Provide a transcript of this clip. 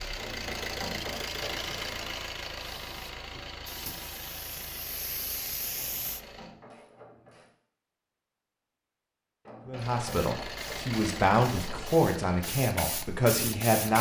The hospital. He was bound with cords on a camel because he had not